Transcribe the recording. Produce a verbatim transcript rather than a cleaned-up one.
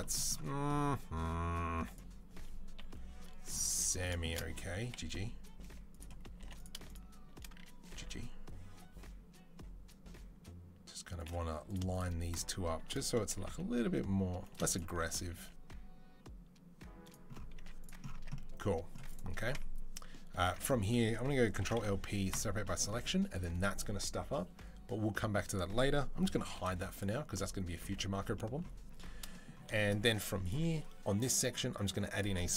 That's mm-hmm. semi-okay. G G. G G. Just kind of want to line these two up just so it's like a little bit more, less aggressive. Cool. Okay. Uh, from here, I'm going to go Control L P, separate by selection, and then that's going to stuff up. But we'll come back to that later. I'm just going to hide that for now because that's going to be a future Marco problem. And then from here, on this section, I'm just going to add in a